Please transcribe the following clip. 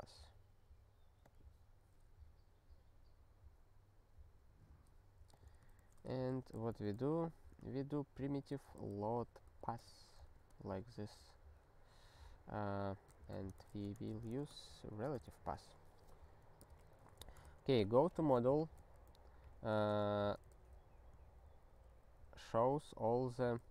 And what we do primitive load pass like this, and we will use relative pass. Okay, go to model, shows all the